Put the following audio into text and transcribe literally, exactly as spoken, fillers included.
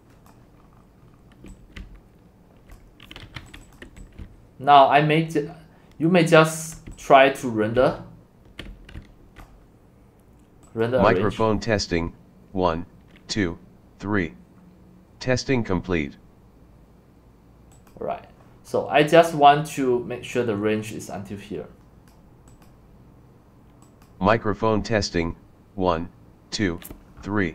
Now I may you may just try to render. Render Microphone arrange. Testing. One, two, three. Testing complete. Right. So I just want to make sure the range is until here. Microphone testing. One, two, three.